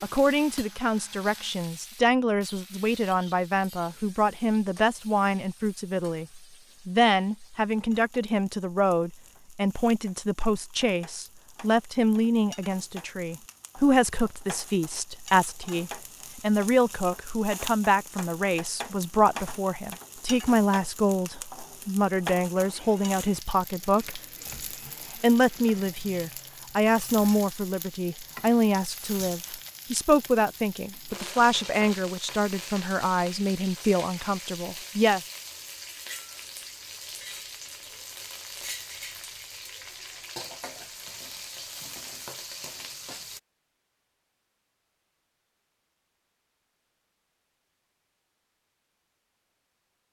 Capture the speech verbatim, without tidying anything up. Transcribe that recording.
According to the Count's directions, Danglars was waited on by Vampa, who brought him the best wine and fruits of Italy. Then, having conducted him to the road, and pointed to the post-chaise, left him leaning against a tree. "Who has cooked this feast?" asked he, and the real cook, who had come back from the race, was brought before him. "Take my last gold," muttered Danglars, holding out his pocket-book, "and let me live here. I ask no more for liberty, I only ask to live." He spoke without thinking, but the flash of anger which darted from her eyes made him feel uncomfortable. "Yes."